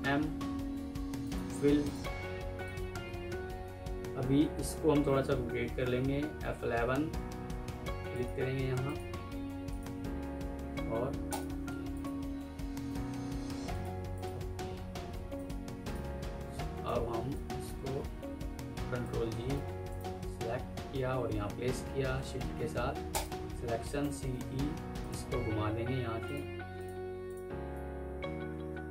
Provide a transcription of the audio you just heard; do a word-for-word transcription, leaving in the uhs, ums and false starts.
M Phil. अभी इसको हम थोड़ा सा अपग्रेड कर लेंगे, एफ इलेवन क्लिक करेंगे यहाँ और अब हम इसको कंट्रोल जी सेलेक्ट किया और यहाँ प्लेस किया, शिफ्ट के साथ सिलेक्शन सी ई इसको घुमा देंगे यहाँ से